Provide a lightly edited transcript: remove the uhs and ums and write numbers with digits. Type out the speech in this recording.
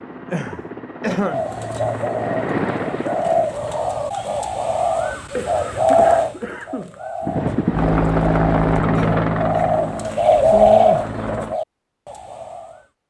(no speech)